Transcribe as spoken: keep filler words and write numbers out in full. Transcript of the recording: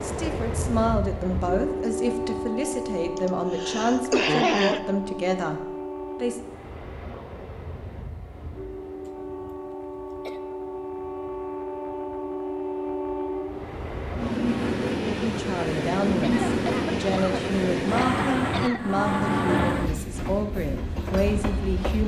Stifford smiled at them both as if to felicitate them on the chance which had brought them together. They Charlie Downwards, Janet humoured Martha, and Martha humoured Missus Aubrey, grazingly humoured